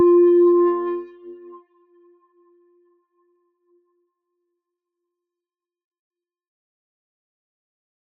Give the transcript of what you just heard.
(no speech)